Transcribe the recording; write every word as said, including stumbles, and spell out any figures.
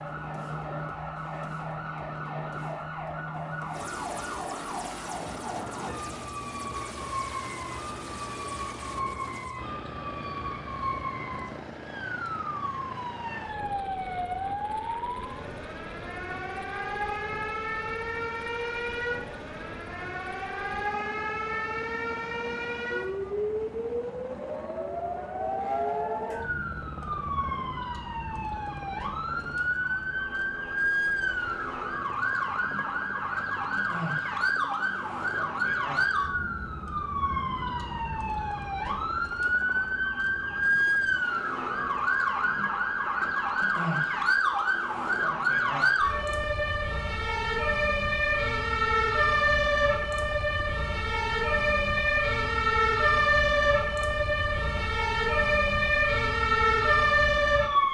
(no speech)